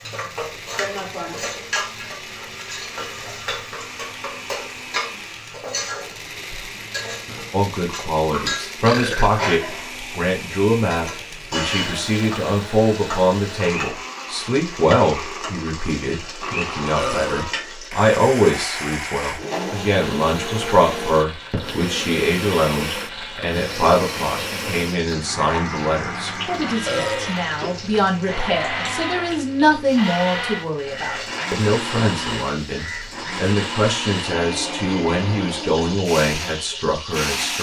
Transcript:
Permapan. All good qualities. From his pocket, Grant drew a map, which he proceeded to unfold upon the table. Sleep well, he repeated, looking up at her. I always sleep well. Again, lunch was brought for her, which she ate alone, and at 5 o'clock came in and signed the letters. But it is built now, beyond repair, so there is nothing more to worry about. No friends in London, and the questions as to when he was going away had struck her as strange.